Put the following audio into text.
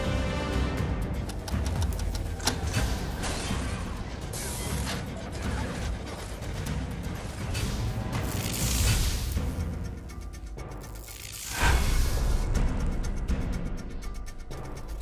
(no speech)